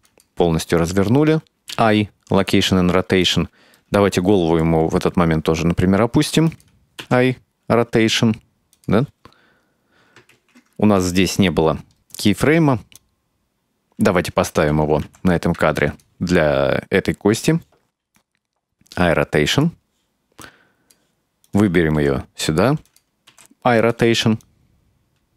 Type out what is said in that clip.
полностью развернули. Eye, Location and Rotation. Давайте голову ему в этот момент тоже, например, опустим. Eye, Rotation. Да? У нас здесь не было кейфрейма. Давайте поставим его на этом кадре для этой кости. Eye Rotation. Выберем ее сюда. Eye Rotation.